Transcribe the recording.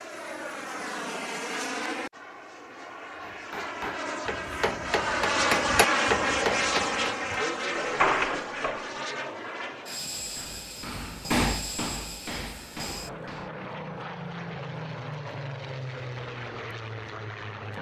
(no speech)